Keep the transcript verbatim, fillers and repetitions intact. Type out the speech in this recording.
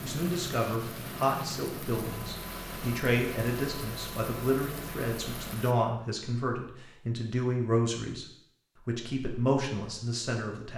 soon discover high silk buildings, betrayed at a distance by the glittering threads which the dawn has converted into dewy rosaries, which keep it motionless in the center of the